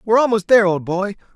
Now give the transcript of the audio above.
We're almost there, old boy.